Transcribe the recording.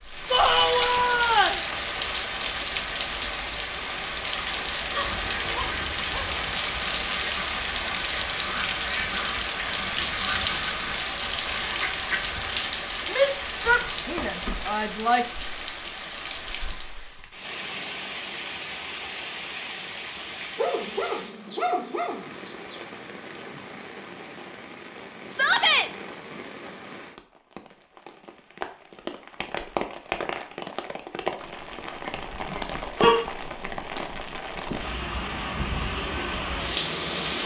Forward! Mr. Keenan, I'd like... Stop it!